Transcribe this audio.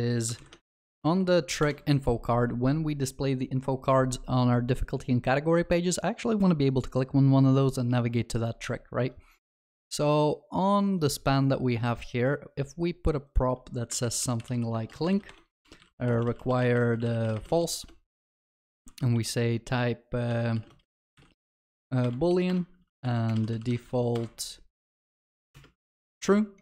is on the trick info card. When we display the info cards on our difficulty and category pages, I actually want to be able to click on one of those and navigate to that trick, right? So on the span that we have here, if we put a prop that says something like link required false, and we say type boolean and default true,